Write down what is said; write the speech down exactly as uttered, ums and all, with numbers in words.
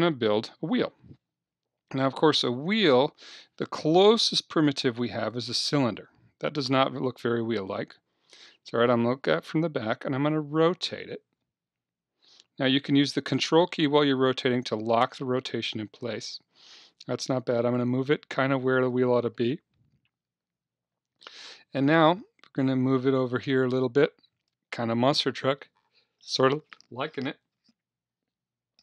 going to build a wheel. Now, of course, a wheel, the closest primitive we have is a cylinder. That does not look very wheel-like. So, all right, I'm going to look at it from the back, and I'm going to rotate it. Now, you can use the control key while you're rotating to lock the rotation in place. That's not bad. I'm going to move it kind of where the wheel ought to be. And now, we're going to move it over here a little bit. Kind of monster truck, sort of liking it.